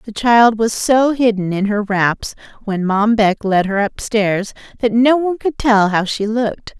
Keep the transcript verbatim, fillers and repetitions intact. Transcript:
The child was so hidden in her wraps when Mom Beck led her upstairs that no one could tell how she looked.